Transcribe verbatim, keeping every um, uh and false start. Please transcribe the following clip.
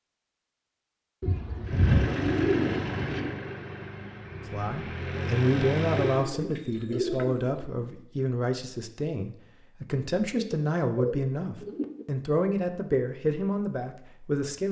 Why? And we dare not allow sympathy to be swallowed up, or even righteous disdain. A contemptuous denial would be enough. And throwing it at the bear, hit him on the back with a skin